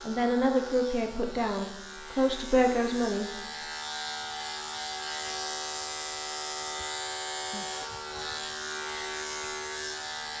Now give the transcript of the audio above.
and then another croupier put down, close to Burgo's money.